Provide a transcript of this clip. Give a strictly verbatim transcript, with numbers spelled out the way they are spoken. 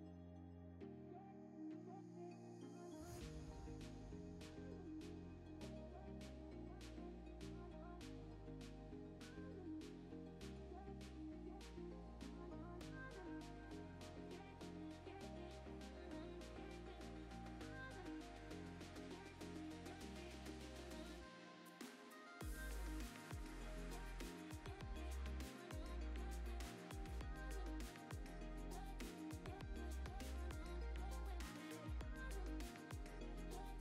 (no speech)